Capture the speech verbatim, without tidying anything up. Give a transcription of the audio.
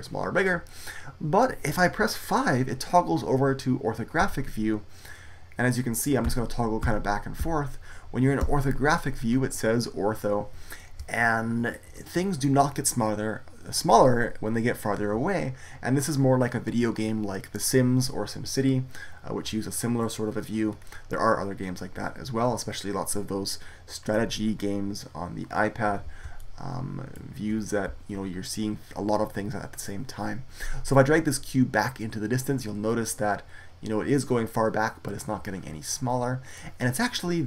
smaller or bigger. But if I press five, it toggles over to orthographic view. And as you can see, I'm just going to toggle kind of back and forth. When you're in orthographic view, it says ortho. And things do not get smaller, smaller when they get farther away. And this is more like a video game like The Sims or SimCity, uh, which use a similar sort of a view. There are other games like that as well, especially lots of those strategy games on the iPad. Um, views that, you know, you're seeing a lot of things at the same time. So if I drag this cube back into the distance, you'll notice that, you know, it is going far back, but it's not getting any smaller. And it's actually